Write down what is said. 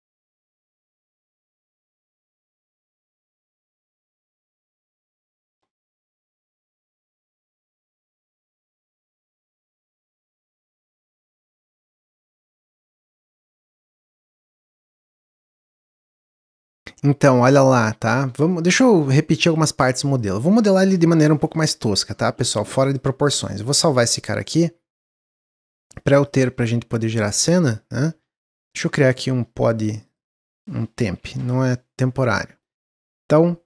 Então, olha lá, tá? Deixa eu repetir algumas partes do modelo. Eu vou modelar ele de maneira um pouco mais tosca, tá, pessoal? Fora de proporções. Eu vou salvar esse cara aqui para a gente poder gerar a cena, né? Deixa eu criar aqui um temp, não é temporário. Então,